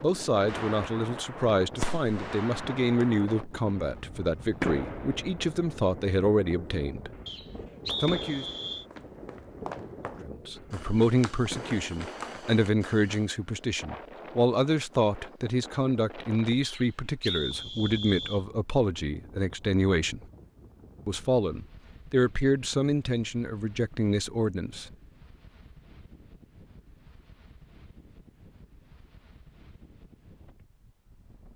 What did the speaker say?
Both sides were not a little surprised to find that they must again renew the combat for that victory, which each of them thought they had already obtained. Some accused of promoting persecution and of encouraging superstition, while others thought that his conduct in these three particulars would admit of apology and extenuation. Was fallen, there appeared some intention of rejecting this ordinance.